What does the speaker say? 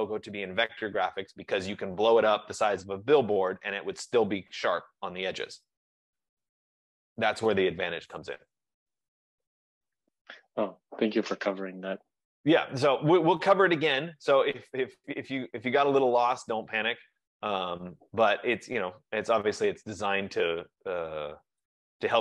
logo to be in vector graphics because you can blow it up the size of a billboard and it would still be sharp on the edges. That's where the advantage comes in. Oh, thank you for covering that. Yeah, so we'll cover it again. So if you got a little lost, don't panic. But it's, you know, it's obviously it's designed to help